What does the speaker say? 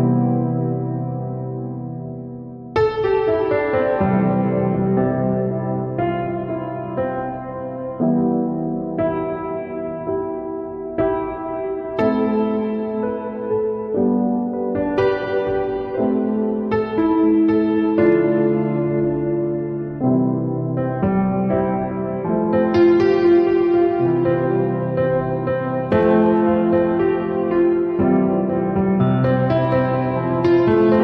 (no speech)